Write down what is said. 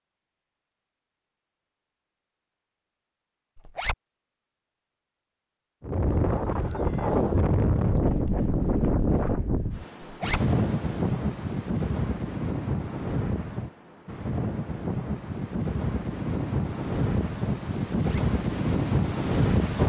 (no speech)